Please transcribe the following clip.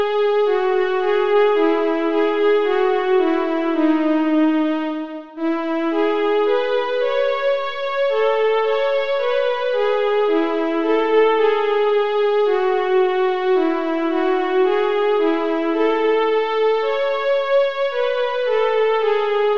(no speech)